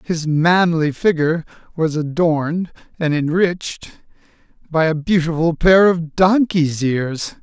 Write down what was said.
His manly figure was adorned and enriched by a beautiful pair of donkey's ears.